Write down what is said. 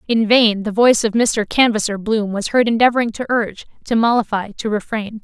In vain, the voice of Mr. Canvasser Bloom was heard endeavoring to urge, to mollify, to refrain.